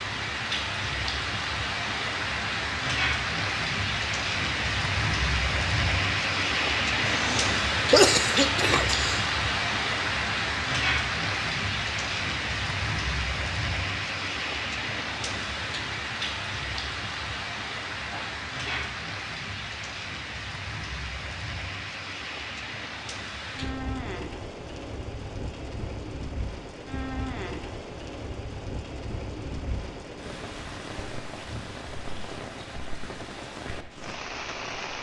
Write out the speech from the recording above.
(no speech)